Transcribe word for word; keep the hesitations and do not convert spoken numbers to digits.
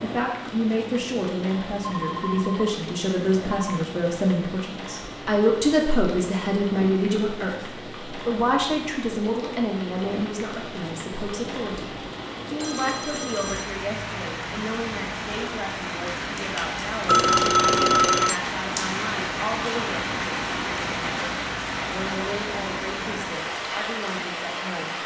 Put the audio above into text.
In fact, you may for sure demand passengers will be sufficient to show that those passengers were of semi-importance. I look to the Pope as the head of my religion on earth. But why should I treat as a mortal enemy a man who does not recognize the Pope's authority? Seeing Black Pussy over here yesterday, and knowing that today's lesson was to be about power, I passed out of my mind all day yesterday. When I wake all great business, everyone is at home.